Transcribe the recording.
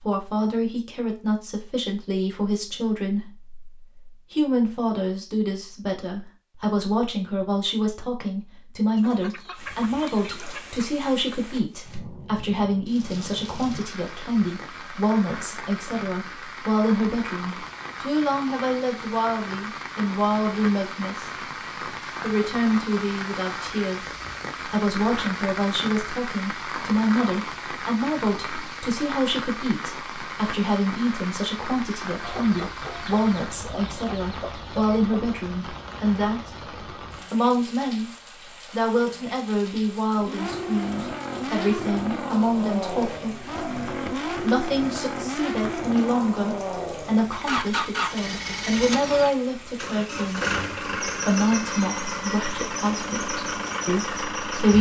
For a father he careth not sufficiently for his children. Human fathers do this better. I was watching her while she was talking to my mother, and marvelled to see how she could eat, after having eaten such a quantity of candy, walnuts, etc., while in her bedroom. Too long have I lived wildly, in wild remoteness, to return to thee without tears. I was watching her while she was talking to my mother, and marvelled to see how she could eat, after having eaten such a quantity of candy, walnuts, etc., while in her bedroom, and that, amongst men, thou wilt ever be wild and strange, everything among them talketh. Nothing succeedeth any longer, and accomplisheth itself. And whenever I lift a curtain, a night moth rusheth out of it.